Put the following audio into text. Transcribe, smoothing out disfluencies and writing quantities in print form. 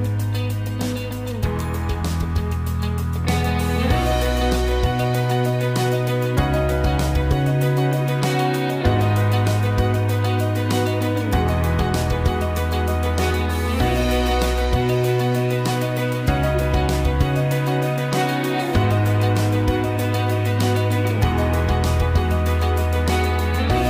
(no speech)